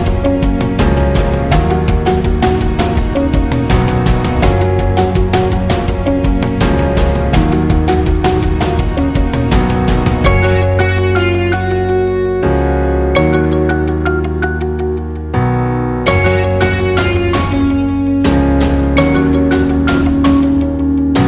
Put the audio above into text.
(no speech)